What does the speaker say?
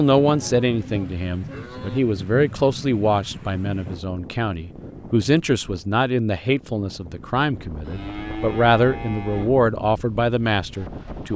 No one said anything to him, but he was very closely watched by men of his own county, whose interest was not in the hatefulness of the crime committed, but rather in the reward offered by the master to